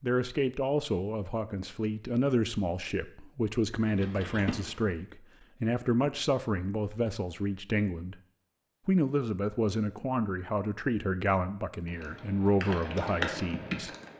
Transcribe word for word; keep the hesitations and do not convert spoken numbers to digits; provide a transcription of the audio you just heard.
There escaped also of Hawkins's fleet another small ship, which was commanded by Francis Drake, and after much suffering both vessels reached England. Queen Elizabeth was in a quandary how to treat her gallant buccaneer and rover of the high seas.